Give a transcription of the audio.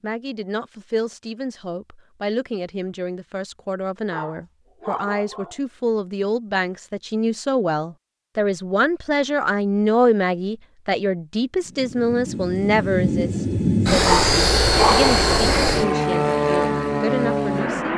Maggie did not fulfill Stephen's hope by looking at him during the first quarter of an hour. Her eyes were too full of the old banks that she knew so well. "There is one pleasure I know, Maggie, that your deepest dismalness will never resist," said Lucy, beginning to speak as soon as she entered the room. "Good enough for Lucy?"